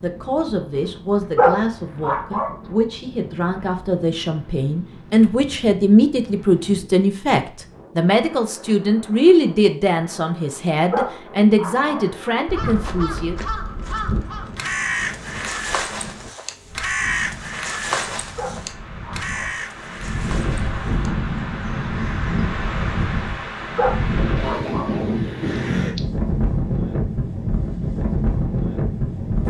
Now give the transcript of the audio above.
The cause of this was the glass of vodka which he had drunk after the champagne and which had immediately produced an effect. The medical student really did dance on his head and excited frantic enthusiasm.